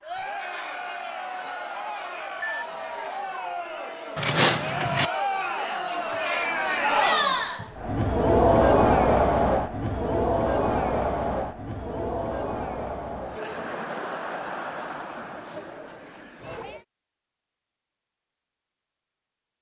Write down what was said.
(no speech)